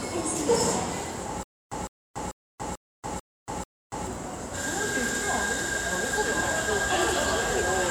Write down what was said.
(no speech)